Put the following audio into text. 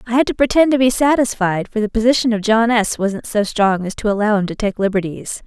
I had to pretend to be satisfied, for the position of John S. wasn't so strong as to allow him to take liberties.